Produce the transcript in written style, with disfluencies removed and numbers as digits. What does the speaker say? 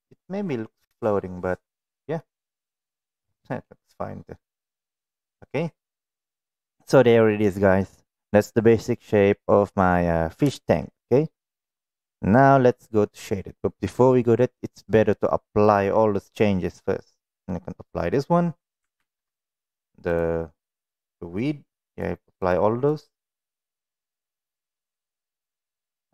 It maybe looks floating, but yeah, that's fine too. Okay, so there it is, guys. That's the basic shape of my fish tank. Okay, now let's go to shaded. But before we go that, it's better to apply all those changes first. And I can apply this one, the weed. Yeah, apply all those.